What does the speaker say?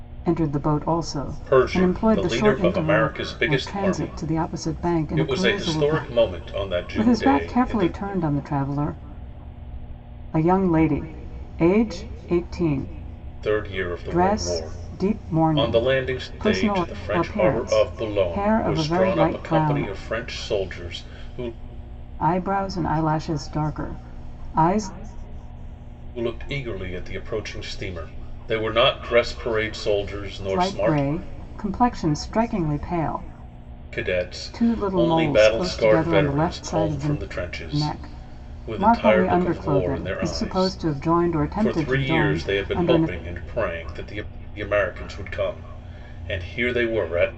entered the boat also, Pershing, and employed the short interval of transit to the opposite bank in a historic moment on that June with his back carefully turned on the traveler. A young lady, age 18, third year of the dress, World War. Deep mourning, on the landing stage at the French harbor of Boulogne was drawn up a company of French soldiers who eyebrows and eyelashes darker, eyes who looked eagerly at the approaching steamer. They were not dress parade soldiers nor light smart gray, complexion strikingly pale. Cadets, two little only battle-scarred veterans home from the trenches. Neck. With the entire look of war in their eyes. Supposed to have joined or attempted For 3 years they had been hoping and praying that the Americans would come. And here they were at